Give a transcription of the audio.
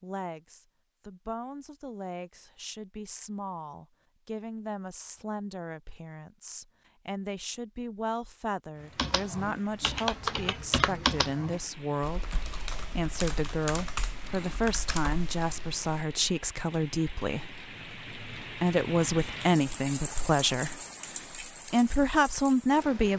LEGS The bones of the legs should be small, giving them a slender appearance, and they should be well feathered. "There's not much help to be expected in this world," answered the girl. For the first time Jasper saw her cheeks color deeply, and it was with anything but pleasure. "And perhaps we'll never be